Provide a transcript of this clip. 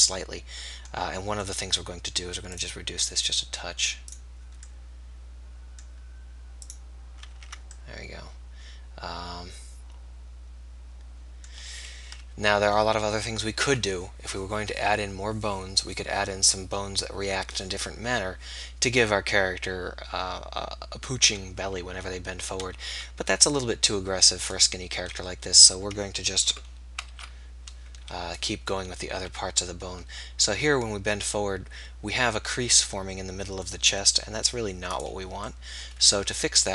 slightly. And one of the things we're going to do is we're going to just reduce this just a touch. There you go. Now there are a lot of other things we could do. If we were going to add in more bones, we could add in some bones that react in a different manner to give our character a pooching belly whenever they bend forward. But that's a little bit too aggressive for a skinny character like this, so we're going to just keep going with the other parts of the bone. So here when we bend forward, we have a crease forming in the middle of the chest, and that's really not what we want. So to fix that,